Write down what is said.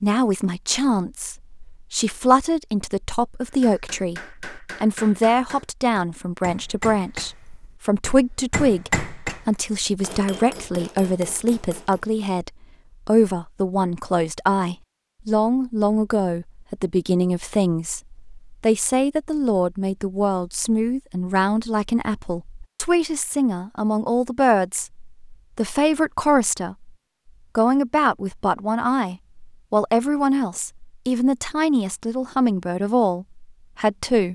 Now is my chance. She fluttered into the top of the oak tree, and from there hopped down from branch to branch, from twig to twig, until she was directly over the sleeper's ugly head, over the one closed eye. Long, long ago, at the beginning of things, they say that the Lord made the world smooth and round like an apple, sweetest singer among all the birds, the favourite chorister, going about with but one eye, while everyone else, even the tiniest little hummingbird of all, had two.